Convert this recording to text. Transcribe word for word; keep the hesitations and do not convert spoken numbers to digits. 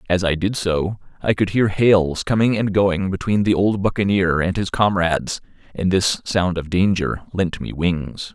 As I did so, I could hear hails coming and going between the old buccaneer and his comrades, and this sound of danger lent me wings.